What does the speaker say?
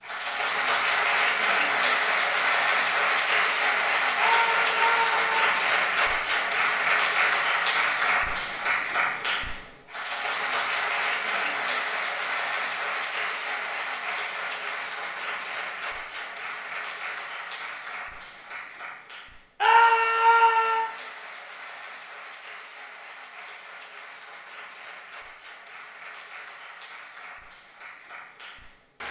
(no speech)